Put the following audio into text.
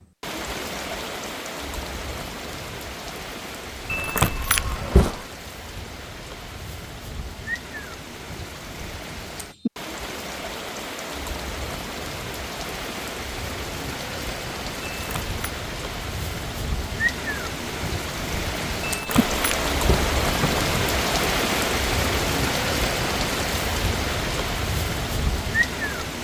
(no speech)